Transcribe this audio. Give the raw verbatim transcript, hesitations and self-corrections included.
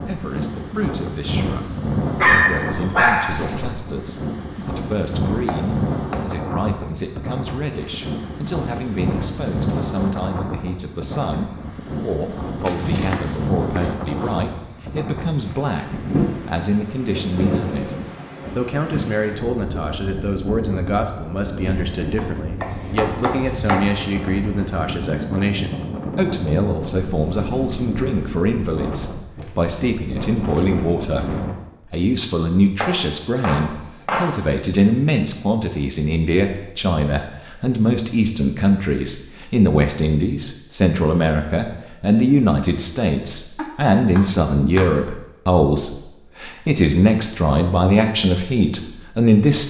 Pepper is the fruit of this shrub. It grows in bunches or clusters. At first green, as it ripens it becomes reddish, until having been exposed for some time to the heat of the sun, or probably gathered before perfectly ripe, it becomes black, as in the condition we have it. Though Countess Mary told Natasha that those words in the Gospel must be understood differently, yet looking at Sonia she agreed with Natasha's explanation. Oatmeal also forms a wholesome drink for invalids, by steeping it in boiling water. A useful and nutritious grain, cultivated in immense quantities in India, China, and most eastern countries, in the West Indies, Central America, and the United States, and in southern Europe, wholes. It is next dried by the action of heat, and in this